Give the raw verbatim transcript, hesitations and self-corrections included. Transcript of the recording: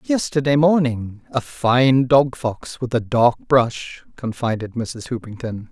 "Yesterday morning, a fine dog-fox with a dark brush," confided Missus Hoopington.